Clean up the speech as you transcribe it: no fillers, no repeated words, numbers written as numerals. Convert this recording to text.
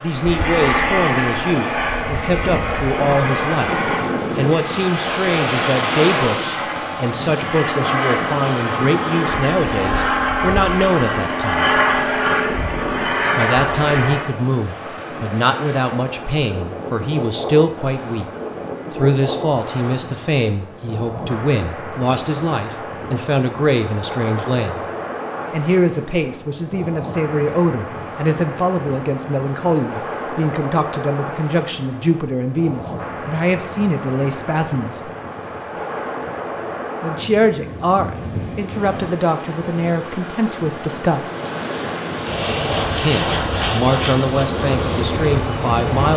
These neat ways formed in his youth were kept up through all his life, and what seems strange is that day books, and such books as you will find in great use nowadays, were not known at that time. By that time he could move, but not with out much pain, for he was still quite weak. Through this fault he missed the fame he hoped to win, lost his life, and found a grave in a strange land. And here is a paste which is even of savory odor, and is infallible against melancholia, being concocted under the conjunction of Jupiter and Venus, and I have seen it allay spasms. The chirurgic art, interrupted the doctor with an air of contemptuous disgust. King, march on the west bank of the stream for 5 miles.